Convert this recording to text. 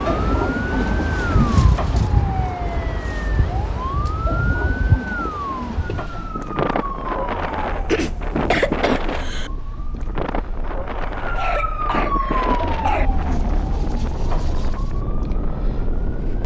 (no speech)